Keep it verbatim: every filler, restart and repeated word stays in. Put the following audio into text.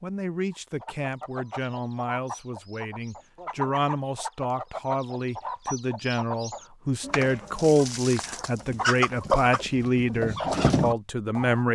When they reached the camp where General Miles was waiting, Geronimo stalked haughtily to the general, who stared coldly at the great Apache leader, called to the memory